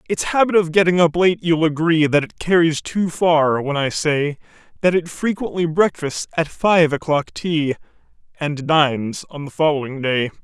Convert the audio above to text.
its habit of getting up late, you'll agree that it carries too far when I say that it frequently breakfasts at 5 o'clock tea, and dines on the following day.